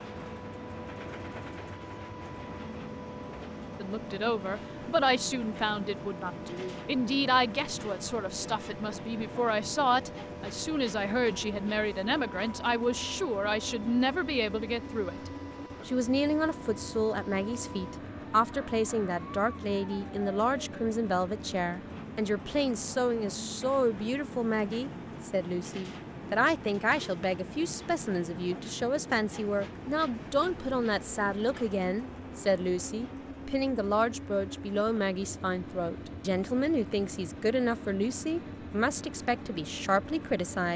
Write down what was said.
And looked it over, but I soon found it would not do. Indeed, I guessed what sort of stuff it must be before I saw it. As soon as I heard she had married an emigrant, I was sure I should never be able to get through it. She was kneeling on a footstool at Maggie's feet, after placing that dark lady in the large crimson velvet chair. "And your plain sewing is so beautiful, Maggie," said Lucy, "that I think I shall beg a few specimens of you to show us fancy work." "Now don't put on that sad look again," said Lucy, pinning the large brooch below Maggie's fine throat. "A gentleman who thinks he's good enough for Lucy must expect to be sharply criticized."